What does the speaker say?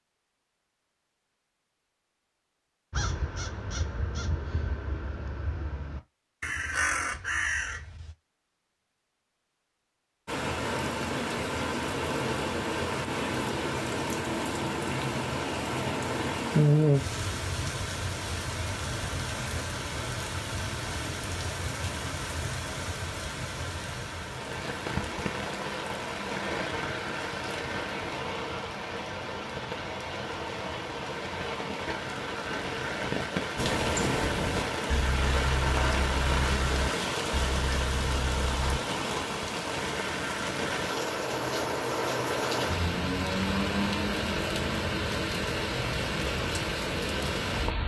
(no speech)